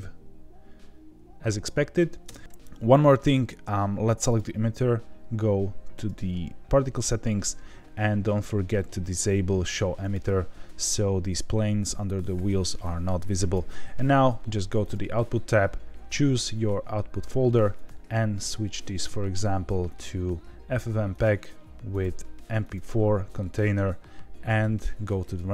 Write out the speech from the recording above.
as expected. One more thing, let's select the emitter, go to the particle settings, and don't forget to disable show emitter so these planes under the wheels are not visible. And now just go to the output tab, choose your output folder and switch this, for example, to FFmpeg with MP4 container, and go to the